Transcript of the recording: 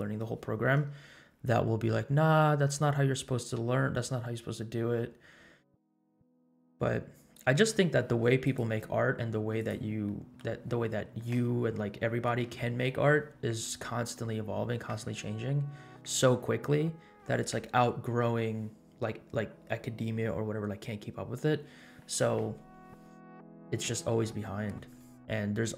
learning the whole program that will be like, nah, that's not how you're supposed to learn. That's not how you're supposed to do it. But I just think that the way people make art and the way that you and like everybody can make art is constantly evolving, constantly changing so quickly that it's like outgrowing like academia or whatever, like can't keep up with it. So it's just always behind. And there's